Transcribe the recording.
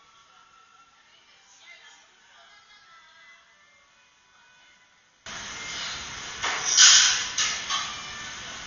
(no speech)